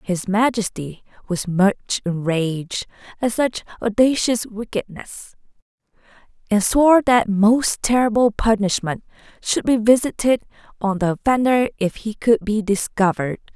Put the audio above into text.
His Majesty was much enraged at such audacious wickedness, and swore that most terrible punishment should be visited on the offender if he could be discovered.